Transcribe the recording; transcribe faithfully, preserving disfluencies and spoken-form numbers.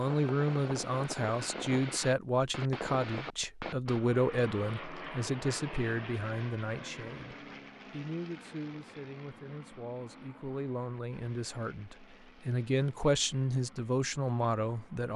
lonely room of his aunt's house, Jude sat watching the cottage of the widow Edwin as it disappeared behind the nightshade. He knew that Sue was sitting within its walls equally lonely and disheartened, and again questioned his devotional motto that